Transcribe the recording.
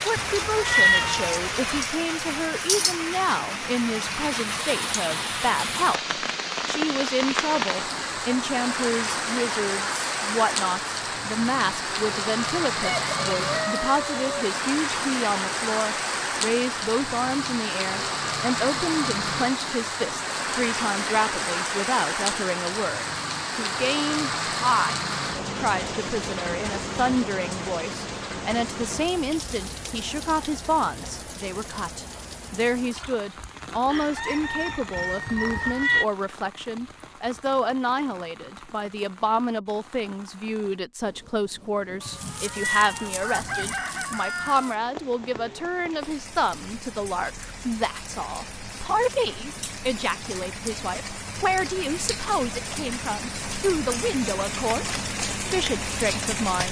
What devotion it showed if he came to her even now in his present state of bad health. She was in trouble. Enchanters, wizards, whatnot. The mask with the ventriloquist was deposited his huge key on the floor, raised both arms in the air, and opened and clenched his fists 3 times rapidly without uttering a word. "To gain time," cried the prisoner in a thundering voice, and at the same instant he shook off his bonds. They were cut. There he stood, almost incapable of movement or reflection, as though annihilated by the abominable things viewed at such close quarters. "If you have me arrested, my comrade will give a turn of his thumb to the lark. That's all." "Harvey!" ejaculated his wife. "Where do you suppose it came from? Through the window, of course." Sufficient strength of mind